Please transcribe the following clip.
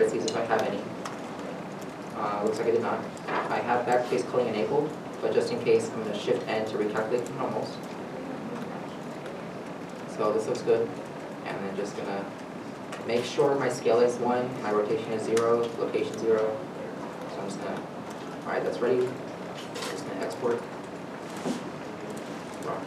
Let's see if I have any. Looks like I did not. I have backface culling enabled, but just in case, I'm going to shift N to recalculate from normals. So this looks good. And then just going to make sure my scale is 1, my rotation is 0, location 0. So I'm just going to, alright, that's ready. Just going to export.